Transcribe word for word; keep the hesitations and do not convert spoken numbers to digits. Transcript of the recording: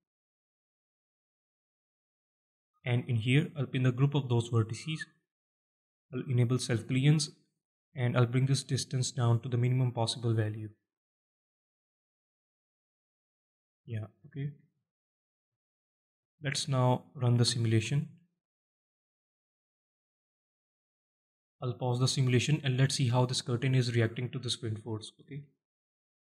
And in here, I'll pin the group of those vertices. I'll enable self-clearance and I'll bring this distance down to the minimum possible value. Yeah, okay. Let's now run the simulation. I'll pause the simulation and let's see how this curtain is reacting to the sprint force. Okay.